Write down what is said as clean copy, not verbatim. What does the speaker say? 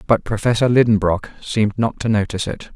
but Professor Lidenbrock seemed not to notice it.